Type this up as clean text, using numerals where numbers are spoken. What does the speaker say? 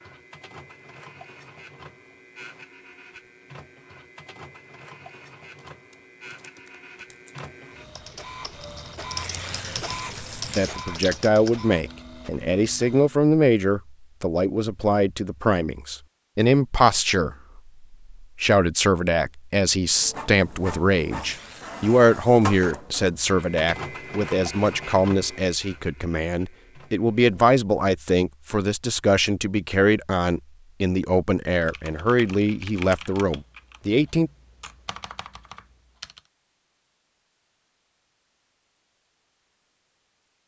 that the projectile would make, and at a signal from the Major, the light was applied to the primings. "An imposture!" shouted Servadac, as he stamped with rage. "You are at home here," said Servadac, with as much calmness as he could command. "It will be advisable, I think, for this discussion to be carried on in the open air," and hurriedly he left the room. The 18th